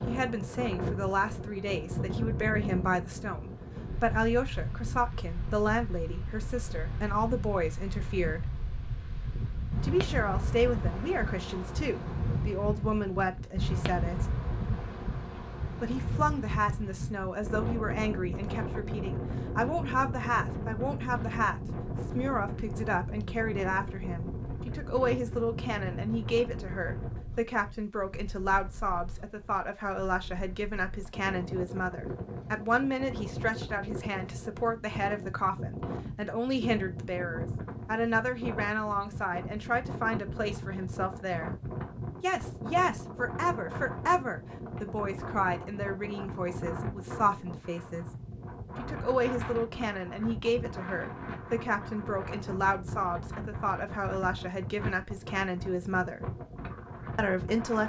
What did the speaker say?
He had been saying for the last 3 days that he would bury him by the stone, but Alyosha, Krasotkin, the landlady, her sister, and all the boys interfered. "To be sure, I'll stay with them. We are Christians too." The old woman wept as she said it. But he flung the hat in the snow as though he were angry and kept repeating, "I won't have the hat! I won't have the hat!" Smurov picked it up and carried it after him. He took away his little cannon and he gave it to her. The captain broke into loud sobs at the thought of how Elisha had given up his cannon to his mother. At 1 minute he stretched out his hand to support the head of the coffin, and only hindered the bearers. At another he ran alongside and tried to find a place for himself there. "Yes, yes, forever, forever!" the boys cried in their ringing voices, with softened faces. He took away his little cannon and he gave it to her. The captain broke into loud sobs at the thought of how Elisha had given up his cannon to his mother. Matter of intellect